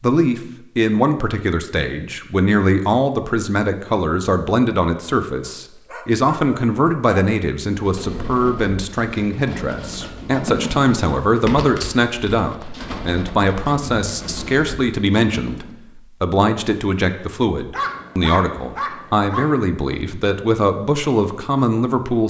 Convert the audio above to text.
The leaf, in one particular stage, when nearly all the prismatic colors are blended on its surface, is often converted by the natives into a superb and striking headdress. At such times, however, the mother snatched it up, and by a process scarcely to be mentioned, obliged it to eject the fluid. In the article, I verily believe that with a bushel of common Liverpool